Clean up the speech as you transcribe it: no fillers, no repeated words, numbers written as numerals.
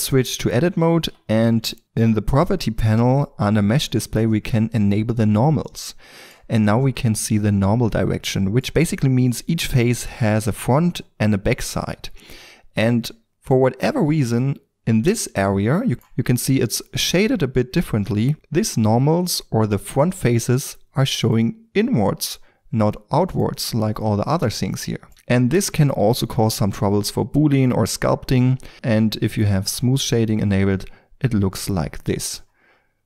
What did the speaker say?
switch to edit mode, and in the property panel under mesh display we can enable the normals. And now we can see the normal direction, which basically means each face has a front and a back side. And for whatever reason, in this area, you can see it's shaded a bit differently. These normals or the front faces are showing inwards, not outwards like all the other things here. And this can also cause some troubles for boolean or sculpting. And if you have smooth shading enabled, it looks like this.